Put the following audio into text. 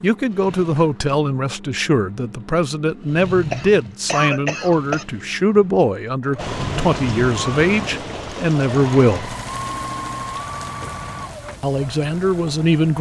You can go to the hotel and rest assured that the president never did sign an order to shoot a boy under 20 years of age and never will. Alexander was an even